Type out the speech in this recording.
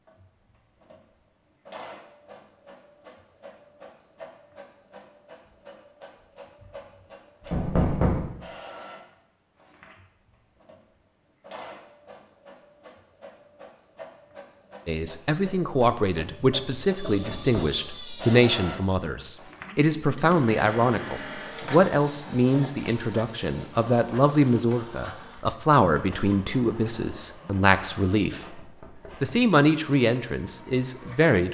Everything cooperated, which specifically distinguished the nation from others. It is profoundly ironical. What else means the introduction of that lovely mazurka, a flower between two abysses, and lacks relief? The theme on each re-entrance is varied